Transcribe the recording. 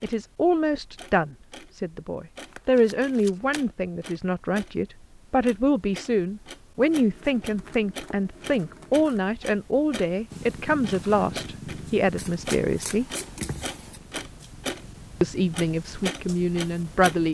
"It is almost done," said the boy. "There is only one thing that is not right yet, but it will be soon. When you think and think and think all night and all day, it comes at last," he added mysteriously. This evening of sweet communion and brotherly